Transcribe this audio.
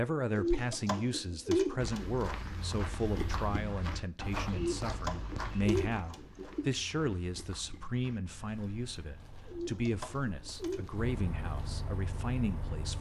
Ever are there passing uses this present world, so full of trial and temptation and suffering, may have, this surely is the supreme and final use of it, to be a furnace, a graving house, a refining place